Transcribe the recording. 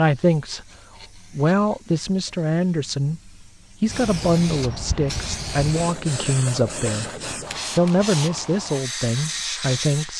I thinks, well, this Mr. Anderson, he's got a bundle of sticks and walking canes up there. He'll never miss this old thing, I thinks.